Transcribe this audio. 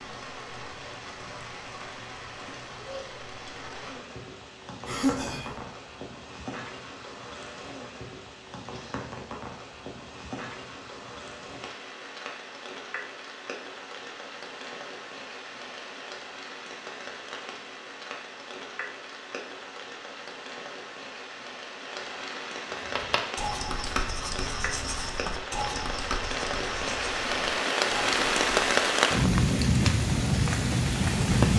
(no speech)